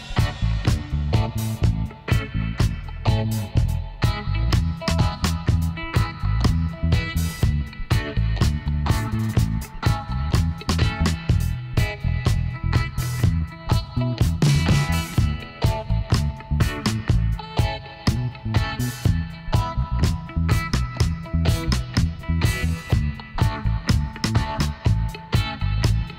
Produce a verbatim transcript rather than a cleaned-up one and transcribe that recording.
(no speech)